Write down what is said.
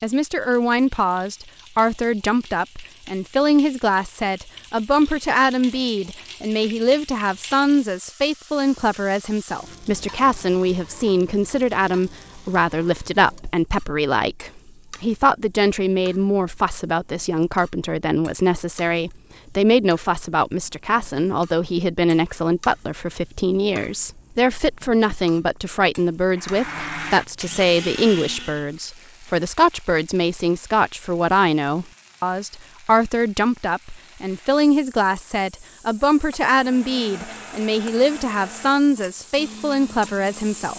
As Mr. Irwine paused, Arthur jumped up, and filling his glass said, "A bumper to Adam Bede, and may he live to have sons as faithful and clever as himself." Mr. Casson, we have seen, considered Adam rather lifted up and peppery-like. He thought the gentry made more fuss about this young carpenter than was necessary. They made no fuss about Mr. Casson, although he had been an excellent butler for 15 years. They're fit for nothing but to frighten the birds with, that's to say, the English birds, for the Scotch birds may sing Scotch for what I know. Arthur jumped up, and filling his glass said, "A bumper to Adam Bede, and may he live to have sons as faithful and clever as himself."